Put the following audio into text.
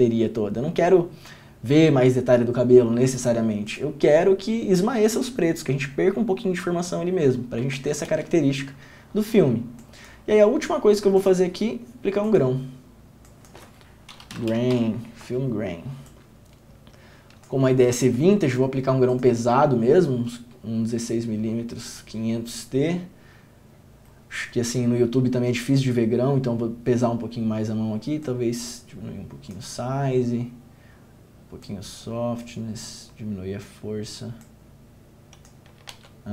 toda. Eu não quero ver mais detalhe do cabelo necessariamente. Eu quero que esmaeça os pretos, que a gente perca um pouquinho de informação ali mesmo, pra gente ter essa característica do filme. E aí a última coisa que eu vou fazer aqui é aplicar um grão. Grain, film grain. Como a ideia é ser vintage, vou aplicar um grão pesado mesmo, um 16mm 500T. Acho que assim, no YouTube também é difícil de ver grão, então vou pesar um pouquinho mais a mão aqui, talvez diminuir um pouquinho o size, um pouquinho o softness, diminuir a força.